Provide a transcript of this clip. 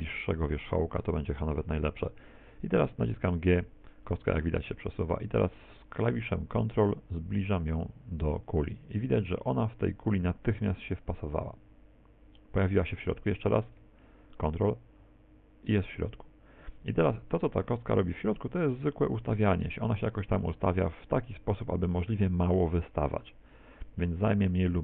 najbliższego wierzchołka, to będzie chyba nawet najlepsze. I teraz naciskam G, kostka jak widać się przesuwa i teraz z klawiszem Ctrl zbliżam ją do kuli. I widać, że ona w tej kuli natychmiast się wpasowała. Pojawiła się w środku, jeszcze raz, Ctrl i jest w środku. I teraz to, co ta kostka robi w środku, to jest zwykłe ustawianie się. Ona się jakoś tam ustawia w taki sposób, aby możliwie mało wystawać. Więc zajmie mniej lub